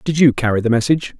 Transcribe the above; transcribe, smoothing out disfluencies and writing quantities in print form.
Did you carry the message?